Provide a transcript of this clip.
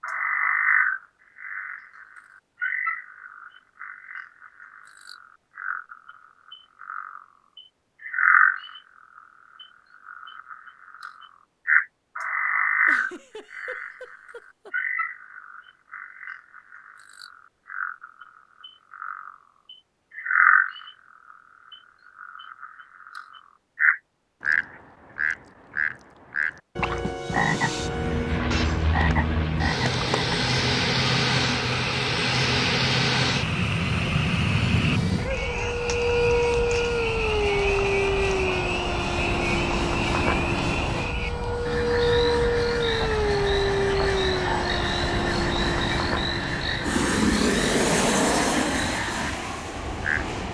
(no speech)